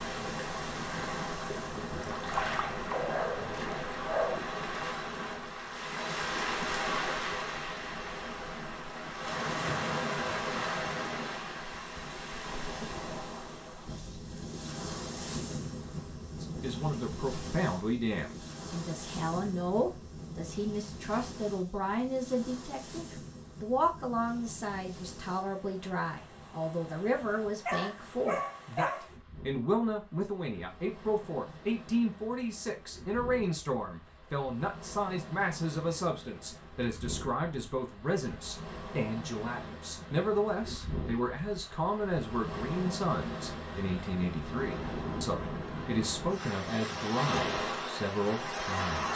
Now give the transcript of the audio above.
Is one of the profoundly damned. And does Hallen know? Does he mistrust that O'Brien is a detective? The walk along the side was tolerably dry, although the river was bank full. That, in Wilna, Lithuania, April 4th, 1846, in a rainstorm, fell nut-sized masses of a substance that is described as both resinous and gelatinous. Nevertheless, they were as common as were green suns in 1883. So, it is spoken of as dry several times.